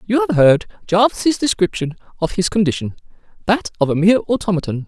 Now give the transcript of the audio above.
You have heard Jarvis's description of his condition, that of a mere automaton,